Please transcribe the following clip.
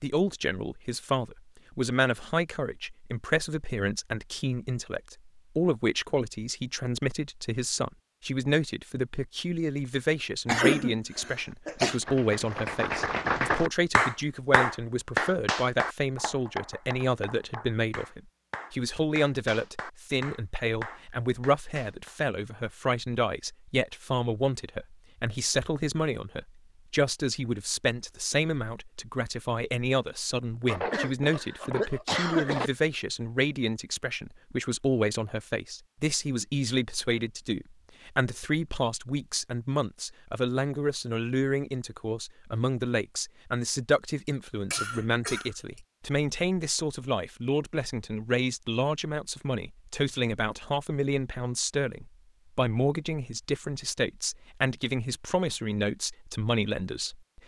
The old general, his father, was a man of high courage, impressive appearance, and keen intellect, all of which qualities he transmitted to his son. She was noted for the peculiarly vivacious and radiant expression which was always on her face. His portrait of the Duke of Wellington was preferred by that famous soldier to any other that had been made of him. She was wholly undeveloped, thin and pale, and with rough hair that fell over her frightened eyes, yet Farmer wanted her, and he settled his money on her, just as he would have spent the same amount to gratify any other sudden whim. She was noted for the peculiarly vivacious and radiant expression which was always on her face. This he was easily persuaded to do, and the 3 past weeks and months of a languorous and alluring intercourse among the lakes and the seductive influence of romantic Italy. To maintain this sort of life, Lord Blessington raised large amounts of money, totalling about £500,000 sterling, by mortgaging his different estates and giving his promissory notes to moneylenders.